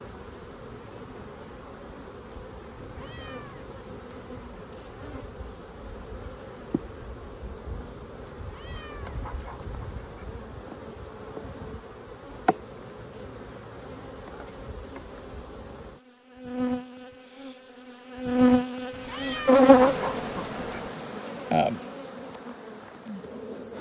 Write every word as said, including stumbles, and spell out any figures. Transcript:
Um,